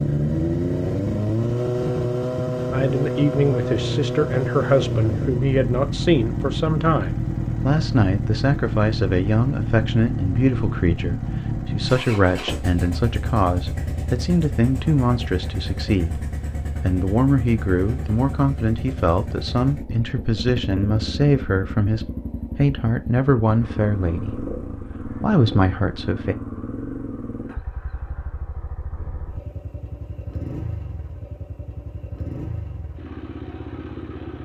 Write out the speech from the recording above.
In the evening with his sister and her husband, whom he had not seen for some time. Last night, the sacrifice of a young, affectionate, and beautiful creature to such a wretch and in such a cause had seemed a thing too monstrous to succeed, and the warmer he grew, the more confident he felt that some interposition must save her from his faint heart never won fair lady. Why was my heart so faint?